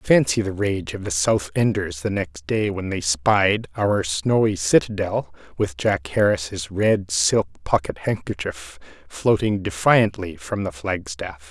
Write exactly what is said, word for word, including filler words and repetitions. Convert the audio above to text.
Fancy the rage of the South Enders the next day when they spied our snowy citadel with Jack Harris's red silk pocket handkerchief floating defiantly from the flagstaff.